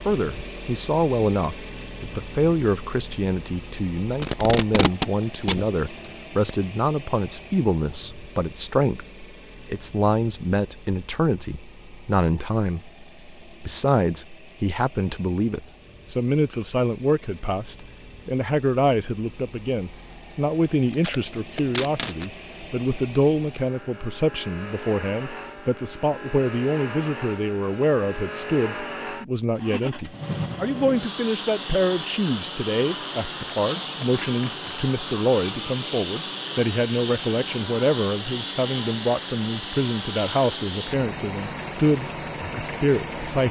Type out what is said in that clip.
Further, he saw well enough that the failure of Christianity to unite all men one to another rested not upon its feebleness, but its strength. Its lines met in eternity, not in time. Besides, he happened to believe it. Some minutes of silent work had passed, and the haggard eyes had looked up again, not with any interest or curiosity, but with the dull mechanical perception beforehand that the spot where the only visitor they were aware of had stood was not yet empty. "Are you going to finish that pair of shoes today?" asked Defarge, motioning to Mr. Lorry to come forward. That he had no recollection whatever of his having been brought from his prison to that house was apparent to them. Stood like a spirit beside